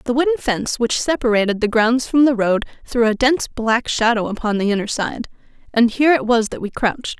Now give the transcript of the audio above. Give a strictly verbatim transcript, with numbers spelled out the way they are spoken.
The wooden fence which separated the grounds from the road threw a dense black shadow upon the inner side, and here it was that we crouched,